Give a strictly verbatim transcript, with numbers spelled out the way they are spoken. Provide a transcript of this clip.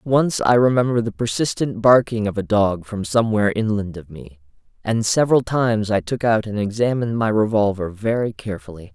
Once I remember the persistent barking of a dog from somewhere inland of me, and several times I took out and examined my revolver very carefully.